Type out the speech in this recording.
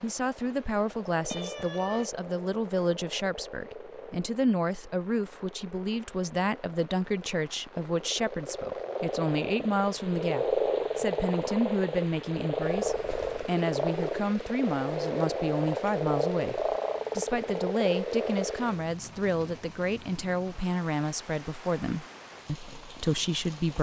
He saw through the powerful glasses the walls of the little village of Sharpsburg, and to the north a roof which he believed was that of the Dunkard church of which Shepard spoke. "It's only 8 miles from the Gap," said Pennington, who had been making inquiries, "and as we have come 3 miles, it must be only 5 miles away." Despite the delay, Dick and his comrades thrilled at the great and terrible panorama spread before them. Till she should be